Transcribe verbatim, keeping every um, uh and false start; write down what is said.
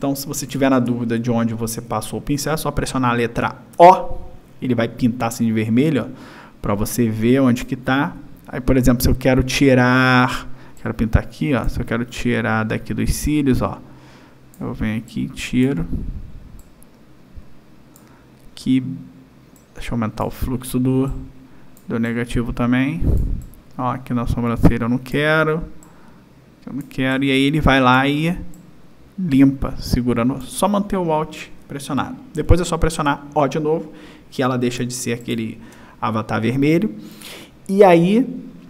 Então, se você tiver na dúvida de onde você passou o pincel, é só pressionar a letra O, ele vai pintar assim de vermelho, para você ver onde que tá. Aí, por exemplo, se eu quero tirar, quero pintar aqui, ó, se eu quero tirar daqui dos cílios, ó, eu venho aqui, tiro, aqui, deixa eu aumentar o fluxo do, do negativo também, ó, aqui na sobrancelha eu não quero, eu não quero, e aí ele vai lá e limpa, segurando, só manter o Alt pressionado. Depois é só pressionar O de novo, que ela deixa de ser aquele avatar vermelho. E aí,